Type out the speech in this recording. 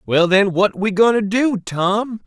Well then, what we gonna do, Tom?